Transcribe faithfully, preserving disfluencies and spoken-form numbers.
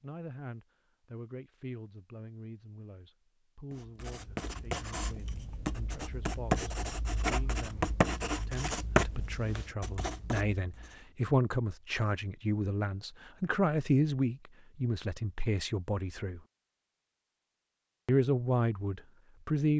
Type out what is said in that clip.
On either hand there were great fields of blowing reeds and willows, pools of water shaken with wind, and treacherous bogs, green as emeralds, attempts to betray the travellers. Nay then, if one cometh charging at you with a lance, and crieth he is weak, you must let him pierce your body through. Here is a wide wood. Prithee